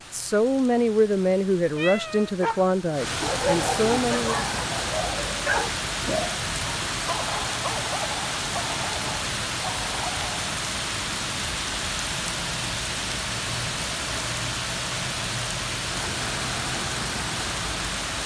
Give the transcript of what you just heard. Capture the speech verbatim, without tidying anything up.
So many were the men who had rushed into the Klondike, and so many were...